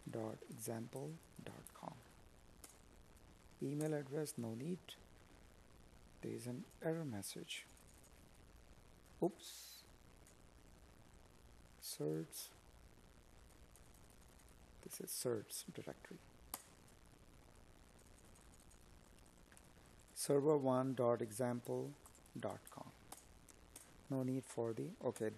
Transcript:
www.example.com. Email address no need. There is an error message. Oops. Certs. This is certs directory. server1.example.com. No need for the, okay,